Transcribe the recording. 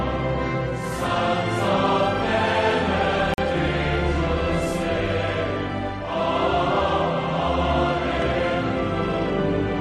(no speech)